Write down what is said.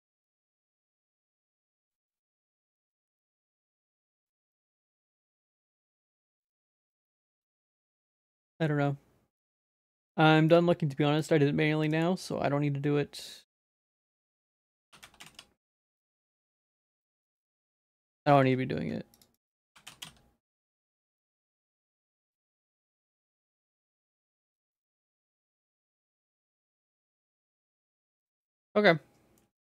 I don't know. I'm done looking, to be honest. I did it manually now, so I don't need to do it. I don't need to be doing it. Okay.